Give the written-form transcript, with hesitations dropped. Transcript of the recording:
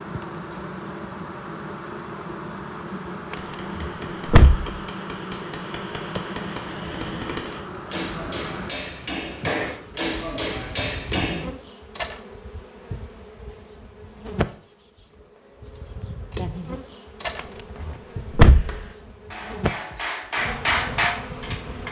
(no speech)